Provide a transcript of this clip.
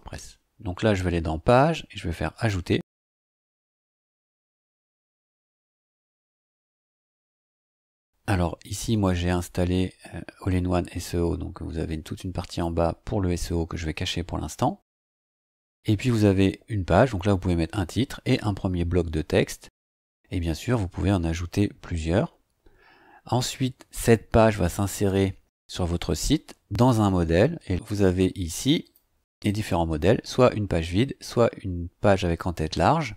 WordPress. Donc là, je vais aller dans Page et je vais faire Ajouter. Alors ici, moi j'ai installé All-in-One SEO, donc vous avez toute une partie en bas pour le SEO que je vais cacher pour l'instant. Et puis vous avez une page, donc là vous pouvez mettre un titre et un premier bloc de texte. Et bien sûr, vous pouvez en ajouter plusieurs. Ensuite, cette page va s'insérer sur votre site dans un modèle. Et vous avez ici les différents modèles, soit une page vide, soit une page avec en-tête large,